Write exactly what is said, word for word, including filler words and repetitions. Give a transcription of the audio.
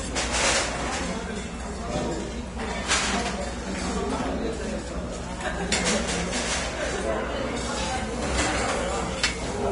(no speech)